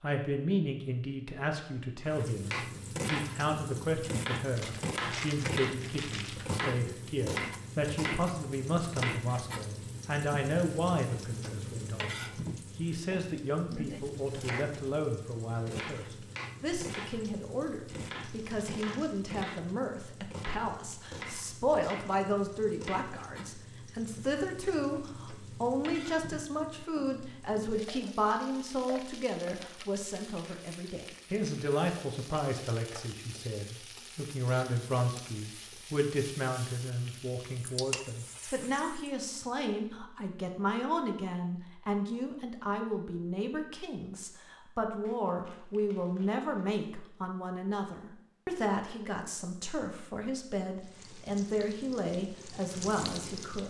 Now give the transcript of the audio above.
I have been meaning indeed to ask you to tell him it's out of the question for her, she indicated Kitty, stayed here, that she positively must come to Moscow, and I know why, the princess went on. He says that young people ought to be left alone for a while at first. This the king had ordered, because he wouldn't have the mirth at the palace spoiled by those dirty blackguards, and thitherto only just as much food as would keep body and soul together was sent over every day. Here's a delightful surprise, Alexei, she said, looking around at Vronsky, who had dismounted and was walking towards them. But now he is slain, I get my own again, and you and I will be neighbor kings, but war we will never make on one another. After that he got some turf for his bed, and there he lay as well as he could.